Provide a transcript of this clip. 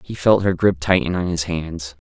He felt her grip tighten on his hands.